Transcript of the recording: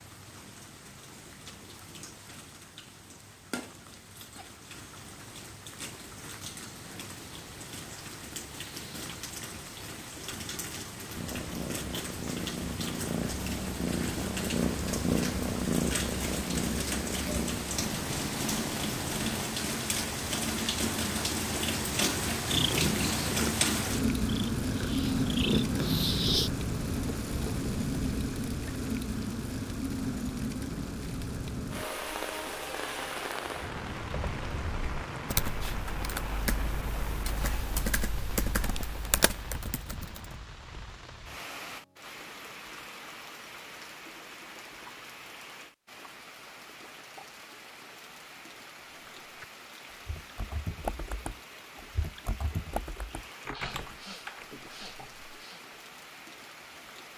(no speech)